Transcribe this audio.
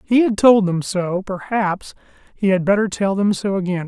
He had told them so. Perhaps he had better tell them so again.